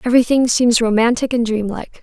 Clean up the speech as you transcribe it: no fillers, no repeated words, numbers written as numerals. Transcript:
Everything seems romantic and dreamlike.